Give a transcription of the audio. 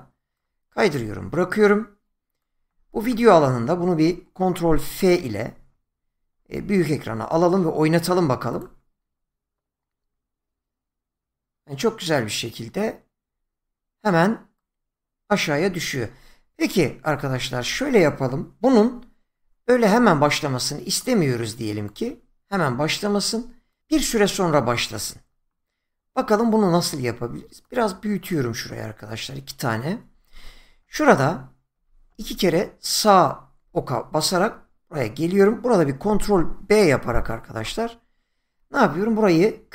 kaydırıyorum, bırakıyorum. Bu video alanında bunu bir Ctrl F ile büyük ekrana alalım ve oynatalım bakalım. Yani çok güzel bir şekilde hemen aşağıya düşüyor. Peki arkadaşlar şöyle yapalım. Bunun öyle hemen başlamasını istemiyoruz diyelim ki. Hemen başlamasın. Bir süre sonra başlasın. Bakalım bunu nasıl yapabiliriz? Biraz büyütüyorum şuraya arkadaşlar. 2 tane. Şurada 2 kere sağ oka basarak buraya geliyorum. Burada bir Ctrl B yaparak arkadaşlar ne yapıyorum? Burayı